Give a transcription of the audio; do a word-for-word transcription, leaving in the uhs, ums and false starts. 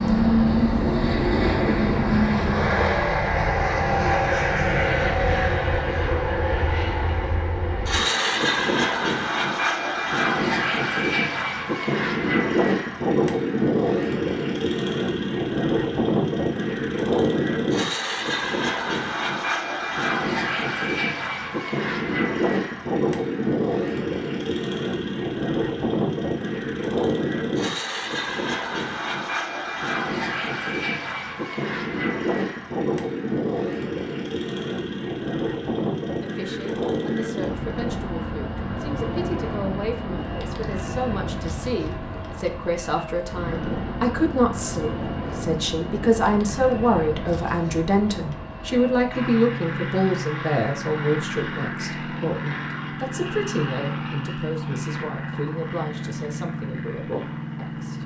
The fishing and the search for vegetable food. Seems a pity to go away from a place where there's so much to see, said Chris after a time. I could not sleep, said she, because I am so worried over Andrew Denton. She would likely be looking for bulls and bears on Wall Street next, thought Nick. That's a pretty name, interposed Missus White, feeling obliged to say something agreeable. Next.